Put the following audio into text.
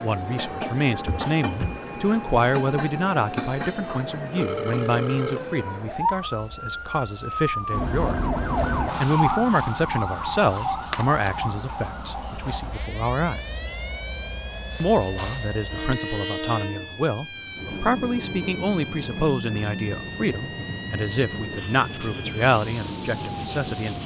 One resource remains to us, namely, to inquire whether we do not occupy different points of view when by means of freedom we think ourselves as causes efficient a priori, and when we form our conception of ourselves from our actions as effects, which we see before our eyes. Moral law, that is, the principle of autonomy of the will, properly speaking only presupposed in the idea of freedom, and as if we could not prove its reality and objective necessity